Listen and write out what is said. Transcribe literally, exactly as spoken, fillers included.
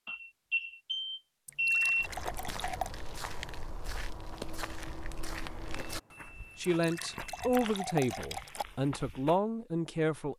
She leant over the table and took long and careful